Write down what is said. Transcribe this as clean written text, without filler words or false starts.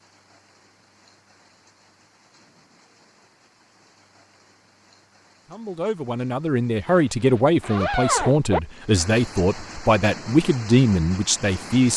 Tumbled over one another in their hurry to get away from a place haunted, as they thought, by that wicked demon which they feared